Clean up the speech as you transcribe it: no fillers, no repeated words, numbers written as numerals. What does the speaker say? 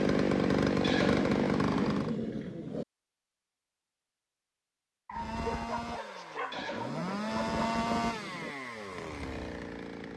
(no speech)